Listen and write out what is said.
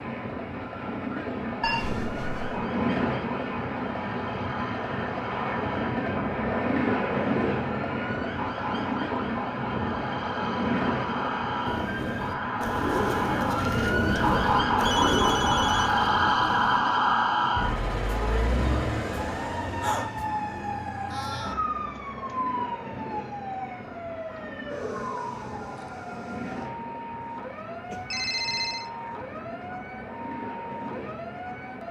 (no speech)